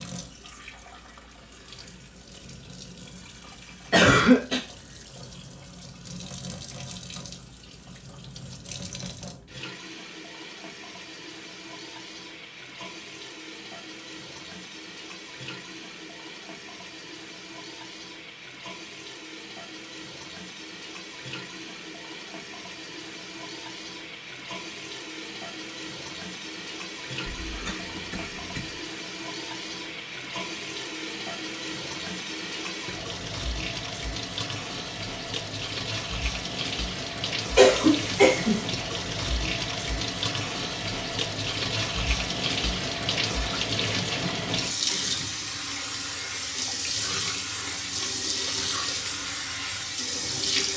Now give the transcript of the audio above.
(no speech)